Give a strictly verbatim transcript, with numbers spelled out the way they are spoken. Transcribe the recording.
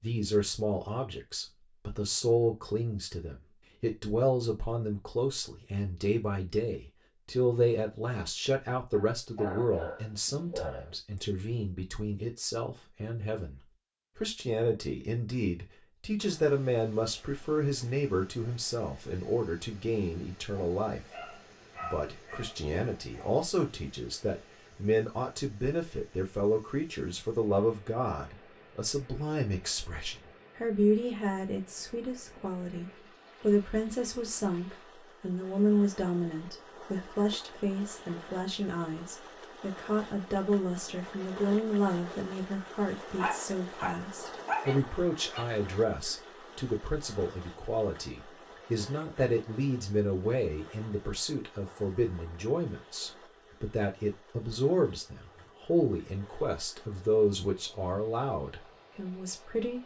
These are small objects, but the soul clings to them. It dwells upon them closely and day by day, till they at last shut out the rest of the world and sometimes intervene between itself and heaven. Christianity, indeed, teaches that a man must prefer his neighbor to himself in order to gain eternal life. But Christianity also teaches that men ought to benefit their fellow creatures for the love of God, a sublime expression. Her beauty had its sweetest quality, for the princess was sunk, and the woman was dominant, with flushed face and flashing eyes that caught a double luster from the glowing love that made her heart beat so fast. The reproach I address to the principle of equality is not that it leads men away in the pursuit of forbidden enjoyments, but that it absorbs them wholly in quest of those which are allowed. And was pretty